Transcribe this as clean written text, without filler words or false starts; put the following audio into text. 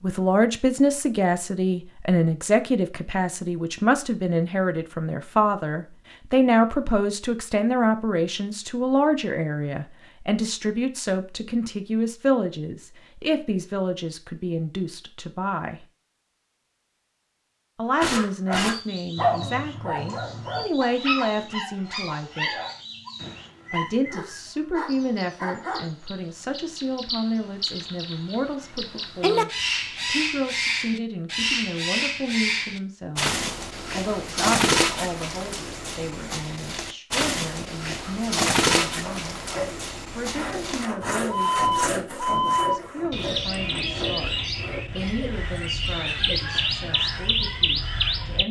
With large business sagacity and an executive capacity which must have been inherited from their father, they now proposed to extend their operations to a larger area and distribute soap to contiguous villages, if these villages could be induced to buy. Aladdin isn't a nickname exactly. Anyway, he laughed and seemed to like it. By dint of superhuman effort and putting such a seal upon their lips as never mortals put before, the two girls succeeded in keeping their wonderful news to themselves, although it was obvious to all beholders they were in an extraordinary and abnormal state of mind. For a difference in their ability to observe the public was clearly defined at the start, though neither of them ascribed either success or defeat to any